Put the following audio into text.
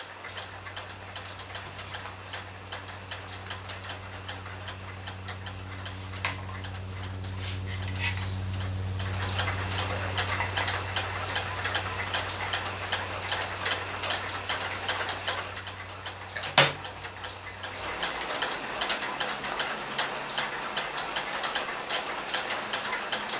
(no speech)